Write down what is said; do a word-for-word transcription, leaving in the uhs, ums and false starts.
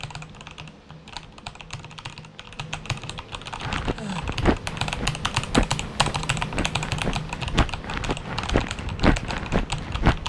(no speech)